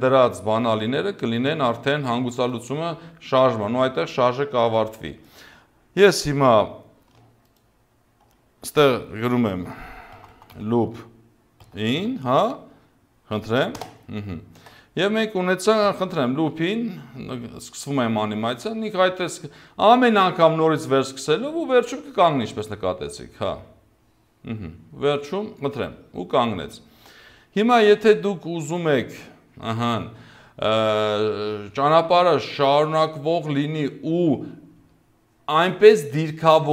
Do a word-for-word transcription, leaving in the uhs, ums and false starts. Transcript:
դրած բանալիները կլինեն արդեն հանգուցալուծումը շարժման, ու այդտեղ շարժը կավարտվի։ Ես հիմա ստեղ գրում եմ loop in, հա, խնդրեմ, և մենք ունեցա, խնդրեմ, loop-in, սկսվում եմ անիմացիան, ինք այդպես ամեն անգամ նորից վեր սկսելով ու վերջում կկանգնի, ինչպես նկատեցիք, հա, վերջում, խնդրեմ, ու կանգնեց։ Հիմա եթե դուք ուզում եք, ահան, ճանապարհը շարունակվող լինի ու այնպես դիրքավոր